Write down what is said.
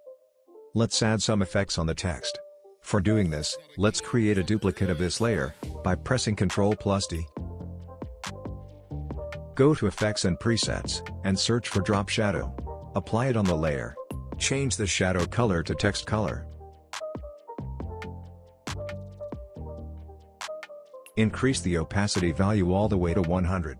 Let's add some effects on the text. For doing this, let's create a duplicate of this layer, by pressing Ctrl+D. Go to Effects and Presets, and search for Drop Shadow. Apply it on the layer. Change the shadow color to text color. Increase the opacity value all the way to 100.